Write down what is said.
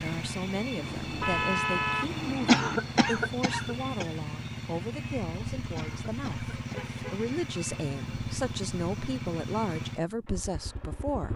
There are so many of them that as they keep moving, they force the water along, over the gills and towards the mouth. A religious aim, such as no people at large ever possessed before.